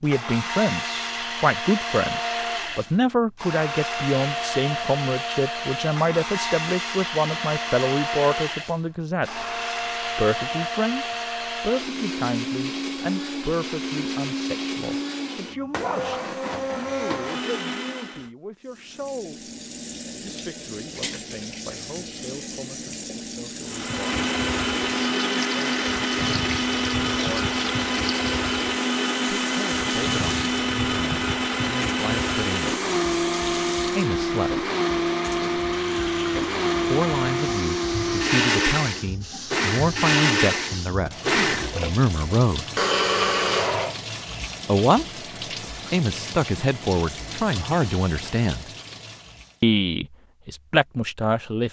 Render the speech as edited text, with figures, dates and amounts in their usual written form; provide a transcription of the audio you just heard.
We had been friends, quite good friends, but never could I get beyond the same comradeship which I might have established with one of my fellow reporters upon the Gazette. Perfectly frank, perfectly kindly, and perfectly unsexual. But you must! You, with your beauty, with your soul! This victory was obtained by wholesale promises of social reform. Amos Letter. 4 lines of youths preceded the palanquin, more finely decked than the rest, and a murmur rose. A what? Amos stuck his head forward, trying hard to understand. His black moustache lifted.